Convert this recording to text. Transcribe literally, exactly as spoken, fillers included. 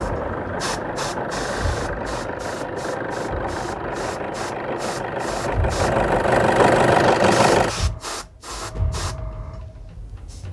(no speech)